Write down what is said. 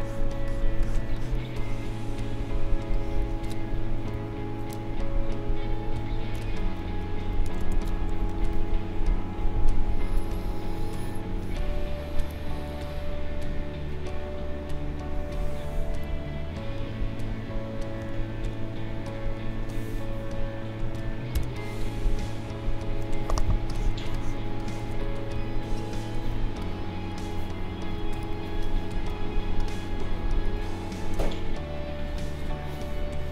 (no speech)